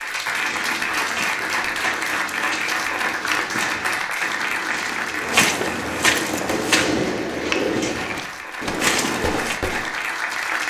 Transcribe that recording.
(no speech)